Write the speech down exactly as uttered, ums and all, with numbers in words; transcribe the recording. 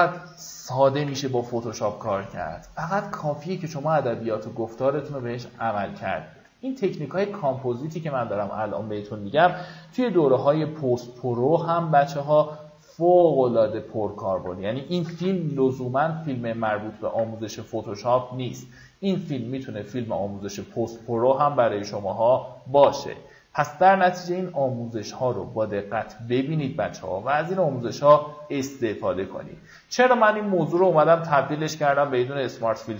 ساده میشه با فتوشاپ کار کرد. فقط کافیه که شما ادبیات و گفتارتون رو بهش عمل کرد. این تکنیک‌های کامپوزیتی که من دارم الان بهتون میگم توی دوره‌های پست پرو هم بچه‌ها فوق‌العاده پرکاربرد. یعنی این فیلم لزوماً فیلم مربوط به آموزش فتوشاپ نیست. این فیلم میتونه فیلم آموزش پست پرو هم برای شماها باشه. پس در نتیجه این آموزش‌ها رو با دقت ببینید بچه‌ها و از این آموزش‌ها استفاده کنید. چرا من این موضوع رو اومدم تبدیلش کردم به یه دونه اسمارت فیلم